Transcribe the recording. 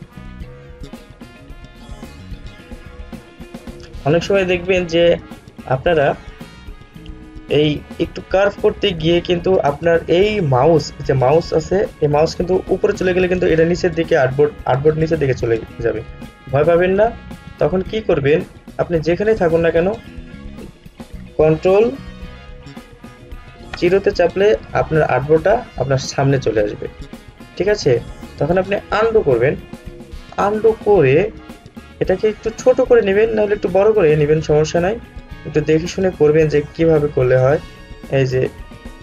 অনেক সময় দেখবেন যে আপনারা এই একটু কার্ভ করতে গিয়ে কিন্তু আপনার এই মাউস আছে, এই মাউস কিন্তু উপরে চলে গেলে কিন্তু এটা নিচের দিকে আর্টবোর্ড নিচের দিকে চলে যাবে। ভয় পাবেন না। তখন কি করবেন, আপনি যেখানেই থাকুন না কেন কন্ট্রোল 0 চাপলে আপনার আর্টবোর্ডটা আপনার সামনে চলে আসবে। ঠিক আছে, তখন আপনি আনডু করবেন। আনডু করে এটাকে একটু ছোট করে নেবেন, নাহলে একটু বড় করে নেবেন, সমস্যা নাই। একটু দেখে শুনে করবেন যে কিভাবে করলে হয়। এই যে